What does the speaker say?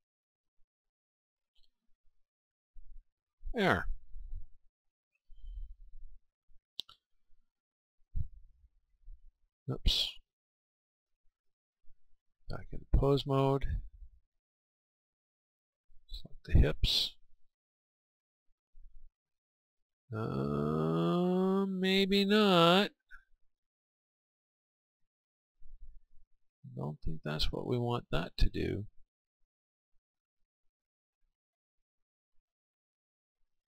There. Oops. Back in pose mode. Select the hips. Maybe not. Don't think that's what we want that to do.